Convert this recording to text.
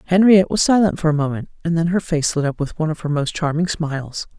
Henriette was silent for a moment, and then her face lit up with one of her most charming smiles.